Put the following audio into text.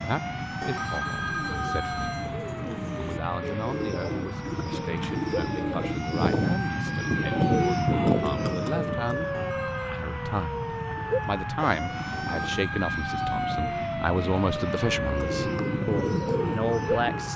That is Homo, said Philip, who was Algernon, the owner's crustacean friendly plush in the right hand and Stonehenge the woodworker's plant in the left hand, I retired. By the time I had shaken off Mrs. Thompson, I was almost at the fishmonger's. An old black